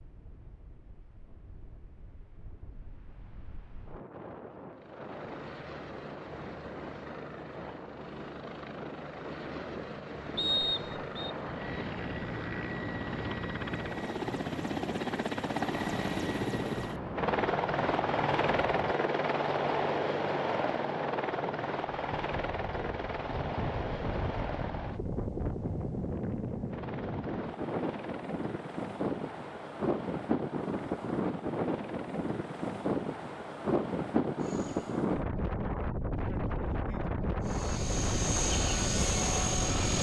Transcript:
(no speech)